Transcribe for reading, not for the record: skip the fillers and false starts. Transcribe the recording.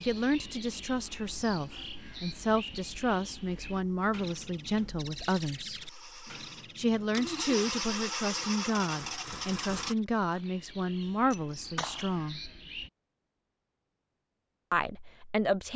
She had learned to distrust herself, and self-distrust makes one marvelously gentle with others. She had learned, too, to put her trust in God, and trust in God makes one marvelously strong. And obtain